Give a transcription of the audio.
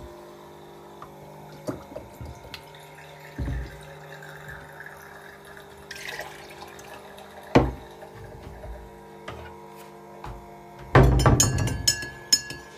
(no speech)